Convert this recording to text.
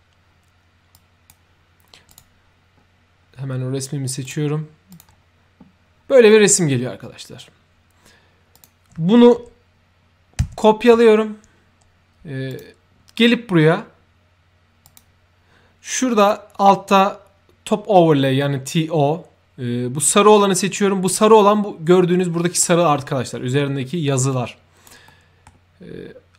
Hemen o resmimi seçiyorum. Böyle bir resim geliyor arkadaşlar. Bunu kopyalıyorum. Gelip buraya şurada altta top overlay yani TO bu sarı olanı seçiyorum. Bu sarı olan bu gördüğünüz buradaki sarı arkadaşlar. Üzerindeki yazılar.